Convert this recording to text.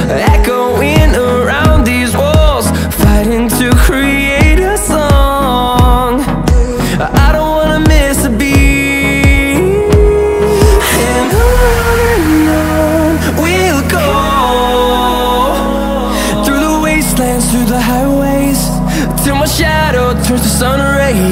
echoing around these walls, fighting to create a song. I don't wanna miss a beat. And on we'll go, through the wastelands, through the highways, till my shadow turns to sun rays.